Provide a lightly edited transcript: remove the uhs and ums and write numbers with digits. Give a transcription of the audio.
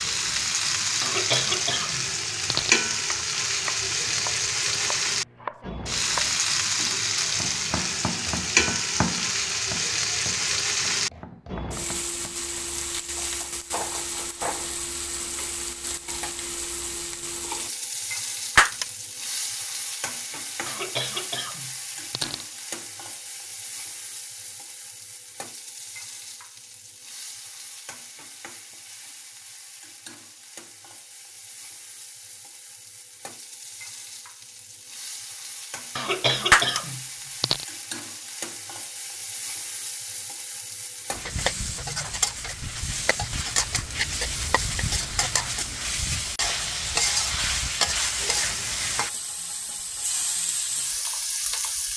(no speech)